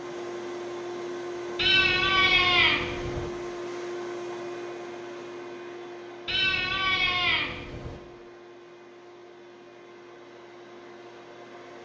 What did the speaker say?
(no speech)